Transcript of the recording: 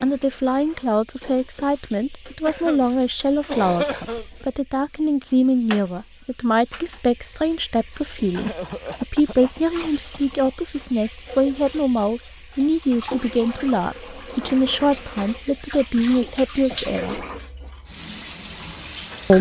Under the flying clouds of her excitement it was no longer a shallow flower cup, but a darkening gleaming mirror that might give back strange depths of feeling. The people, hearing him speak out of his neck, for he had no mouth, immediately began to laugh, which in a short time led to their being as happy as ever.